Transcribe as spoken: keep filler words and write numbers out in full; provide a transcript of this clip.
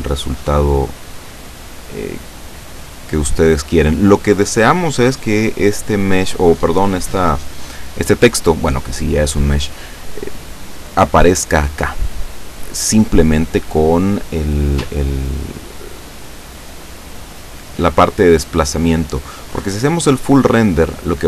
resultado eh, que ustedes quieren. Lo que deseamos es que este mesh, o perdón, esta, este texto, bueno, que sí ya es un mesh, eh, aparezca acá, simplemente con el, el, la parte de desplazamiento, porque si hacemos el full render, lo que